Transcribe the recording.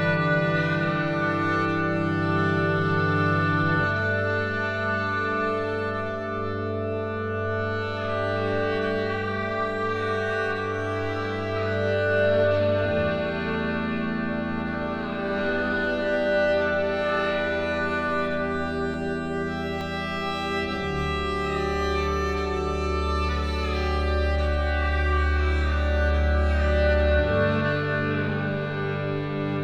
(no speech)